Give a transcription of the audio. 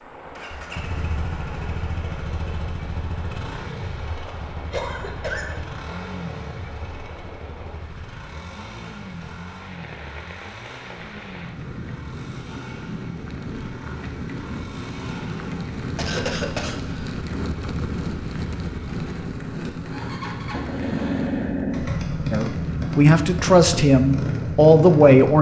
We have to trust him all the way or